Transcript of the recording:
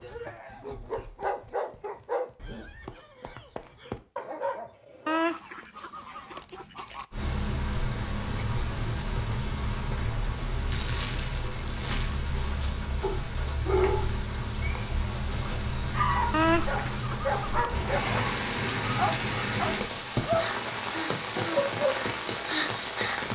(no speech)